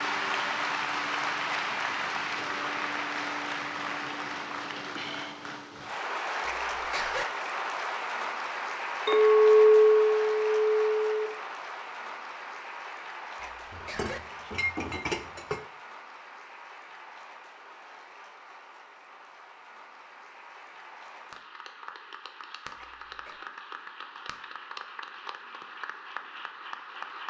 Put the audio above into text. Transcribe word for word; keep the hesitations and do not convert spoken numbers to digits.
(no speech)